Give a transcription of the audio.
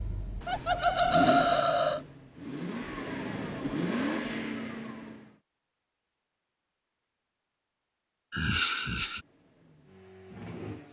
(no speech)